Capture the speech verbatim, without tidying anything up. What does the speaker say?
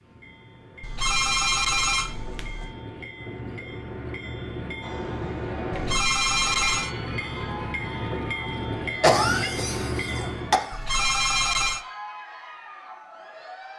(no speech)